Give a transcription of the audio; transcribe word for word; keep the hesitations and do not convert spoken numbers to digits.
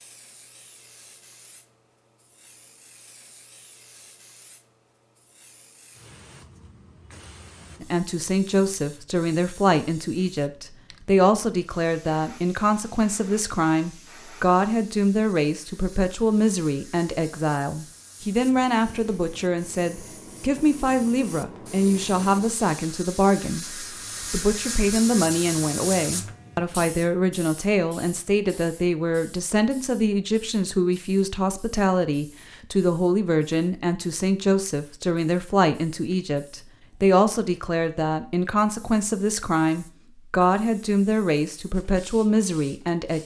and to Saint Joseph during their flight into Egypt. They also declared that, in consequence of this crime, God had doomed their race to perpetual misery and exile. He then ran after the butcher and said, "Give me five livres, and you shall have the sack into the bargain." The butcher paid him the money and went away. Modified their original tale and stated that they were descendants of the Egyptians who refused hospitality to the Holy Virgin and to Saint Joseph during their flight into Egypt. They also declared that, in consequence of this crime, God had doomed their race to perpetual misery and exile.